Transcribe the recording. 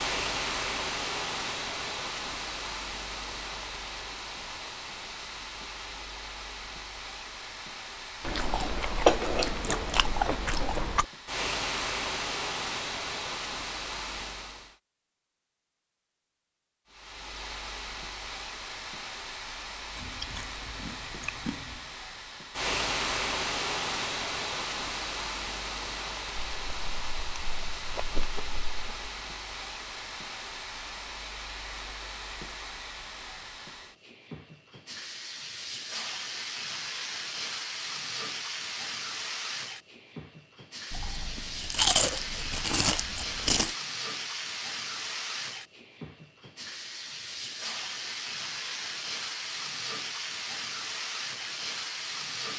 (no speech)